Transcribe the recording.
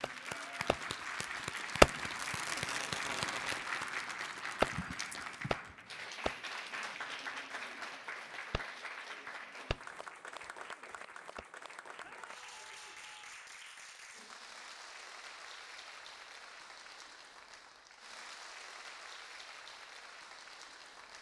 (no speech)